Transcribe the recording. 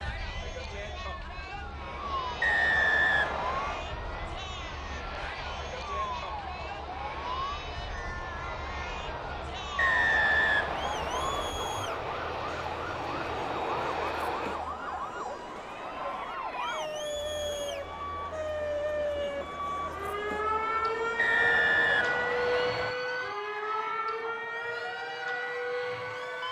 (no speech)